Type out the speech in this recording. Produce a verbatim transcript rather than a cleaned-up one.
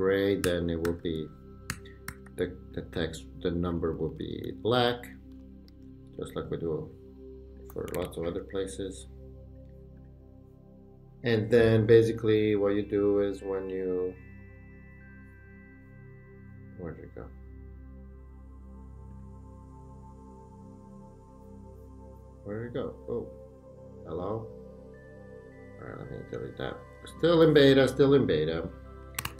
gray, then it will be the, the text, the number will be black, just like we do for lots of other places. And then basically what you do is when you, where did it go? Where did it go? Oh, hello. All right, let me delete that. Still in beta, still in beta.